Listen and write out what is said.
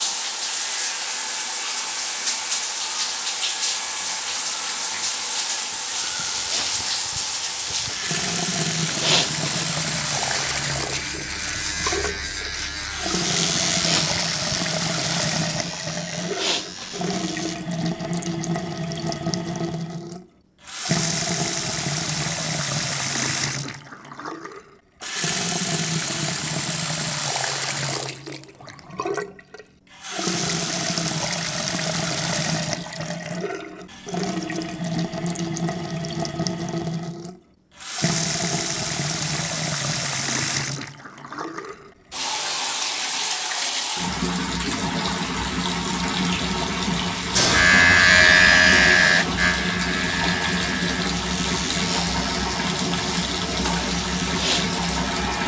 (no speech)